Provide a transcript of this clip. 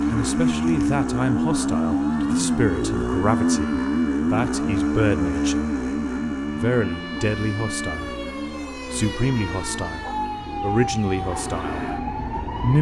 and especially that I am hostile to the spirit of gravity. That is bird nature. Verily, deadly hostile, supremely hostile, originally hostile,